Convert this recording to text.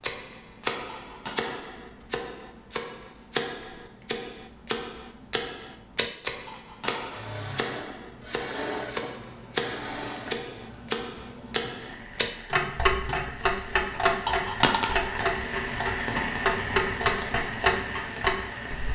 (no speech)